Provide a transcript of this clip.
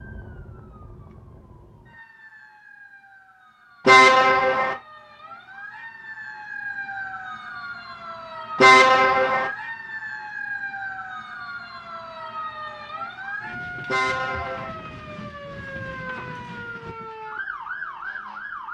(no speech)